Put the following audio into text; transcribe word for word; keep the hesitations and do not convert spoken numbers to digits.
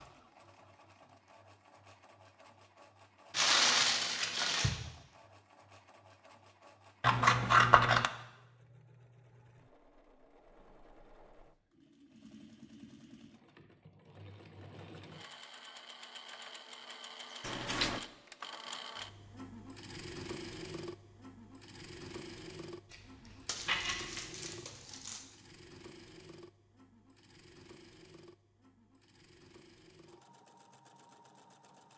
(no speech)